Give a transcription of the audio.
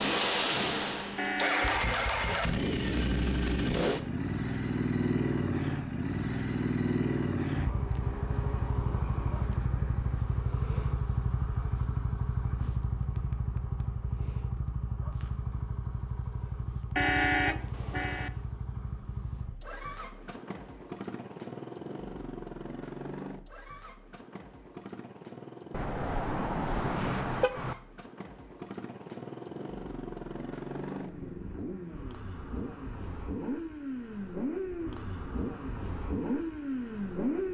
(no speech)